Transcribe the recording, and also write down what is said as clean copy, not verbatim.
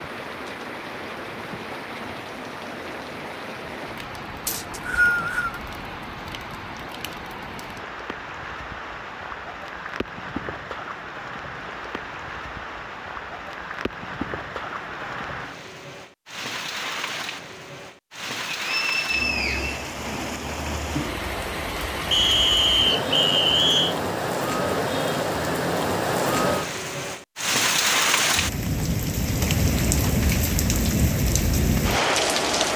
(no speech)